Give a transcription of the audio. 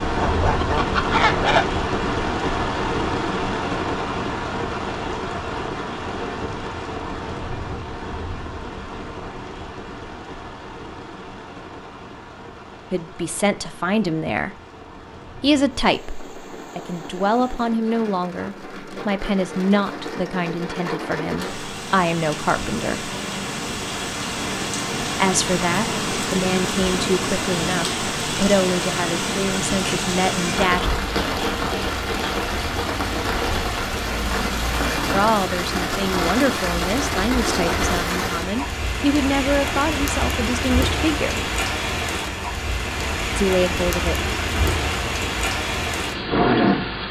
Could be sent to find him there. He is a type. I can dwell upon him no longer. My pen is not the kind intended for him. I am no carpenter. As for that, the man came to quickly enough, but only to have his dream senses met and dashed. For all, there's nothing wonderful in this. Language type is not uncommon. He would never have thought himself a distinguished figure. He laid hold of it.